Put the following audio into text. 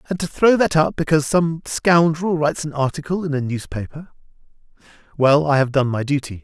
And to throw that up because some scoundrel writes an article in a newspaper? Well, I have done my duty.